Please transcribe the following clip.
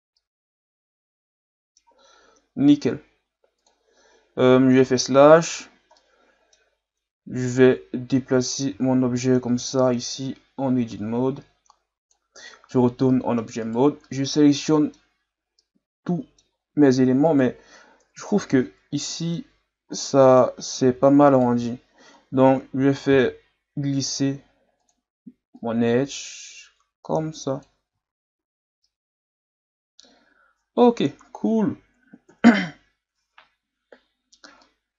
Nickel. Je vais faire slash. Je vais déplacer mon objet comme ça ici en edit mode. Je retourne en objet mode. Je sélectionne tous mes éléments, mais je trouve que ici ça c'est pas mal rendu. Donc je vais faire glisser mon edge comme ça. Ok, cool.